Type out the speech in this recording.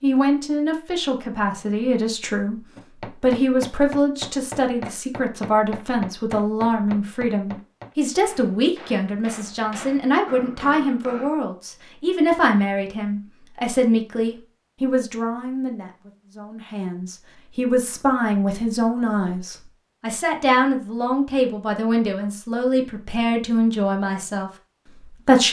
He went in an official capacity, it is true, but he was privileged to study the secrets of our defense with alarming freedom. He's just a week younger, Mrs. Johnson, and I wouldn't tie him for worlds, even if I married him, I said meekly. He was drawing the net with his own hands. He was spying with his own eyes. I sat down at the long table by the window and slowly prepared to enjoy myself. That